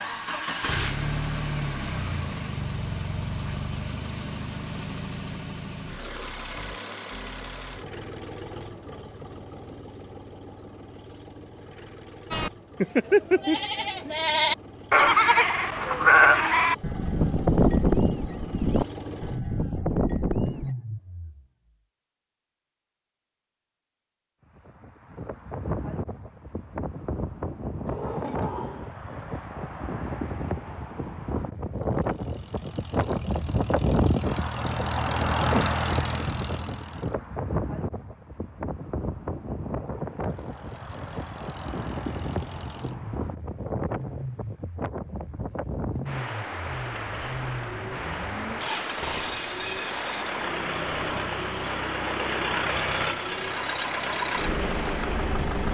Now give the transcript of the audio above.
(no speech)